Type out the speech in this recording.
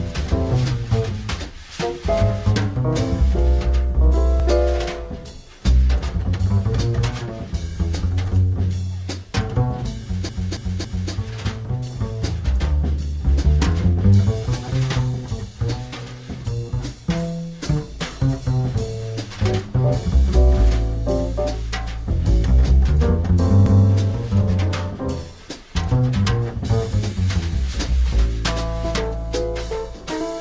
(no speech)